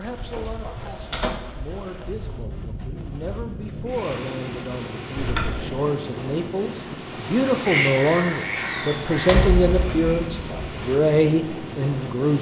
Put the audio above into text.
Perhaps a lot of passengers, more dismal looking never before, landed on the beautiful shores of Naples. Beautiful no longer, but presenting an appearance gray and gruesome.